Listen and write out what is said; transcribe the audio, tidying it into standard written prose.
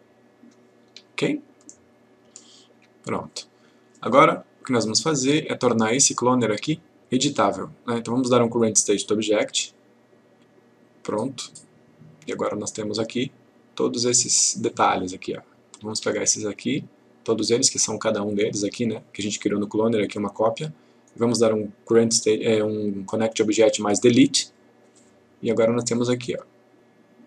Ok? Pronto. Agora, o que nós vamos fazer é tornar esse cloner aqui editável, né? Então vamos dar um current state to object. Pronto. E agora nós temos aqui todos esses detalhes aqui, ó. Vamos pegar esses aqui, todos eles, que são cada um deles aqui, né? Que a gente criou no cloner, aqui uma cópia. Vamos dar um current state, um connect object mais delete. E agora nós temos aqui, ó,